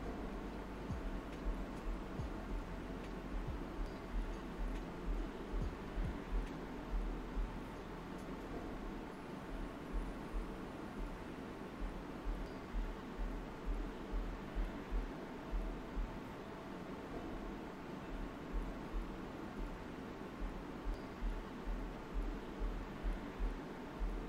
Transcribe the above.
(no speech)